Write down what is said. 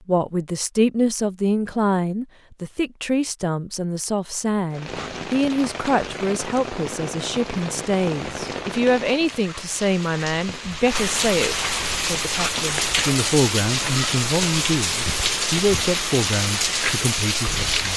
What with the steepness of the incline, the thick tree stumps and the soft sand, he and his crutch were as helpless as a ship in stays. "If you have anything to say, my man, better say it," said the captain. In the foreground, and he can volunteer, he works up foreground to complete his session.